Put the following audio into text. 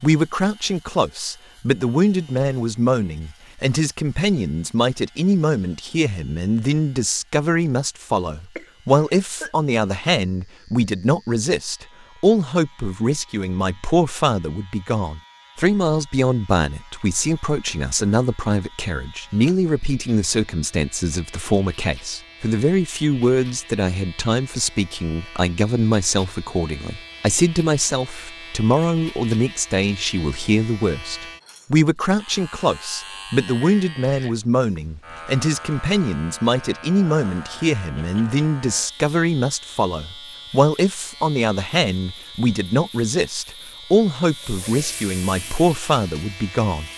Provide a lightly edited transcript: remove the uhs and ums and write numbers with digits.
We were crouching close, but the wounded man was moaning, and his companions might at any moment hear him, and then discovery must follow. While if, on the other hand, we did not resist, all hope of rescuing my poor father would be gone. 3 miles beyond Barnet, we see approaching us another private carriage, nearly repeating the circumstances of the former case. For the very few words that I had time for speaking, I governed myself accordingly. I said to myself, tomorrow or the next day she will hear the worst. We were crouching close, but the wounded man was moaning, and his companions might at any moment hear him, and then discovery must follow. While if, on the other hand, we did not resist, all hope of rescuing my poor father would be gone.